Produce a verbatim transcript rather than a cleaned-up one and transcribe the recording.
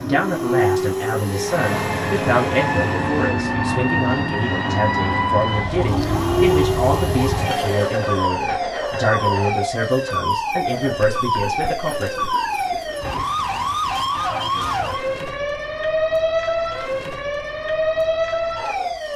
Down at last and out in the sun, we found Edwin the forest, swinging on a gate and chanting, performing a ditty in which all the beasts prepare and blow, jargoning into several tongues, and every verse begins with a couplet.